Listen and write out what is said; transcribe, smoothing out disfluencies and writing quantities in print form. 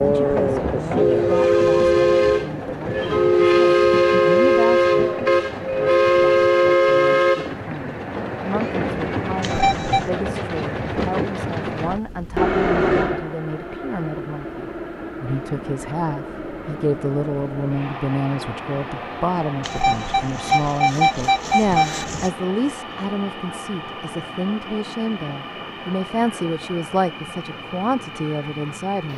On top of the monkey, they made a pyramid of monkey. When he took his half, he gave the little old woman the bananas which grow at the bottom of the bunch and are small and wrinkled. Now, as the least atom of conceit is a thing to be ashamed of, you may fancy what she was like with such a quantity of it inside her.